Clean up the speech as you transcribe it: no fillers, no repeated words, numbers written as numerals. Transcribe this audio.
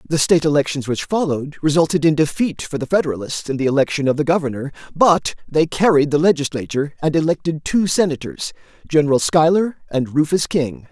The state elections which followed resulted in defeat for the Federalists in the election of the governor, but they carried the legislature and elected 2 senators, General Schuyler and Rufus King.